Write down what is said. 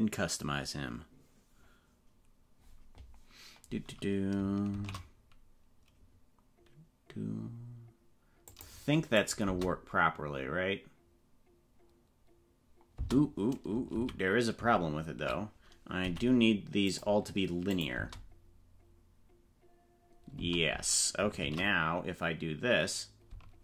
and customize him. Think that's gonna work properly, right? Ooh. There is a problem with it, though. I do need these all to be linear. Yes. Okay, now, if I do this...